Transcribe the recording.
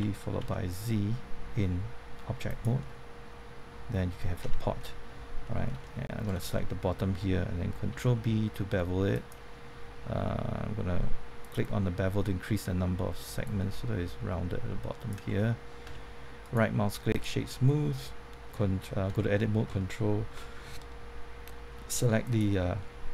followed by Z in object mode, then you can have a pot. Alright, and I'm going to select the bottom here and then Control B to bevel it. I'm going to click on the bevel to increase the number of segments so that it's rounded at the bottom here. Right mouse click, shade smooth, go to edit mode, control, select the